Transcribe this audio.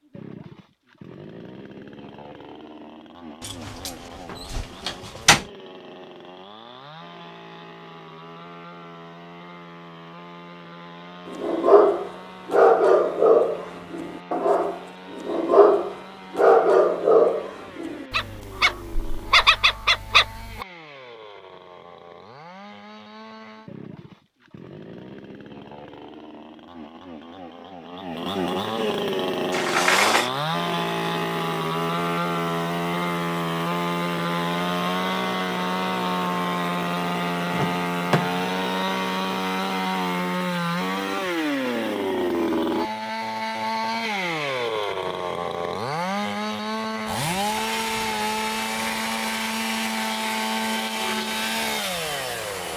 (no speech)